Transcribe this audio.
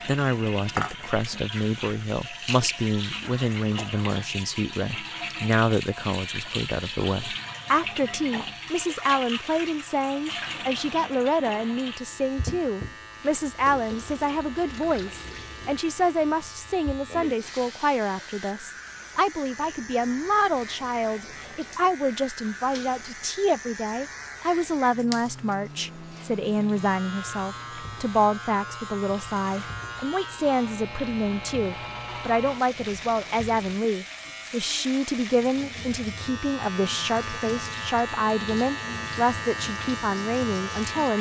Then I realized that the crest of Maybury Hill must be within range of the Martian's heat ray, now that the college was cleared out of the way. After tea, Mrs. Allen played and sang, and she got Loretta and me to sing too. Mrs. Allen says I have a good voice, and she says I must sing in the Sunday school choir after this. I believe I could be a model child if I were just invited out to tea every day. I was 11 last March, said Anne, resigning herself to bald facts with a little sigh. And White Sands is a pretty name too, but I don't like it as well as Avonlea. Was she to be given into the keeping of this sharp-faced, sharp-eyed woman, lest it should keep on raining until